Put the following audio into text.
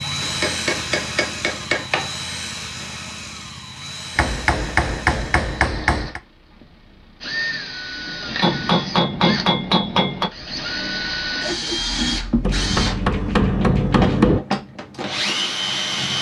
(no speech)